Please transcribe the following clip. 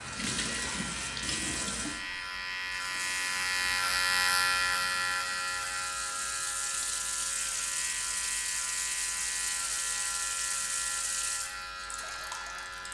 (no speech)